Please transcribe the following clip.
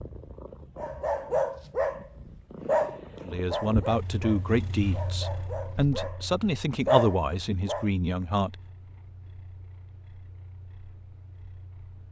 Lear's one about to do great deeds, and suddenly thinking otherwise in his green young heart,